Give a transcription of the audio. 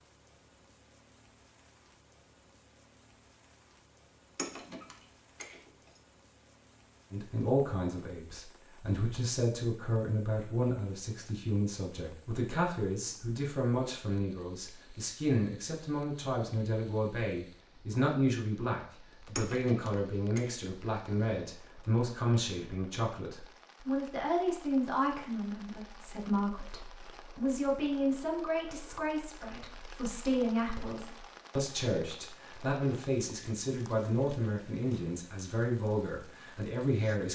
And all kinds of apes, and which is said to occur in about 1 out of 60 human subjects. With the Kafirs, who differ much from Negroes, the skin, except among the tribes near Delaware Bay, is not usually black, the prevailing colour being a mixture of black and red, the most common shade being chocolate. One of the earliest things I can remember, said Margaret, was your being in some great disgrace, Fred, for stealing apples. Thus cherished, that on the face is considered by the North American Indians as very vulgar, and every hair is